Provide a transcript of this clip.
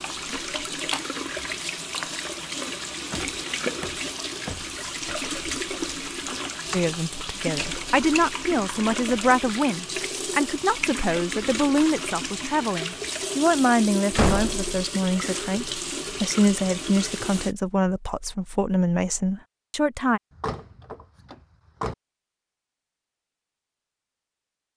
Three of them put together. I did not feel so much as a breath of wind, and could not suppose that the balloon itself was travelling. You won't mind being left alone for the first morning, said Frank, as soon as they had finished the contents of one of the pots from Fortnum and Mason. Short time.